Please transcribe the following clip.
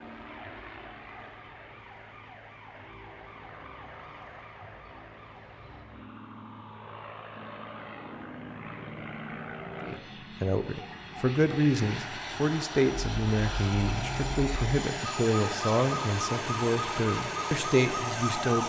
And for good reasons, 40 states of the American Union strictly prohibit the killing of song and insectivorous birds. Each state has bestowed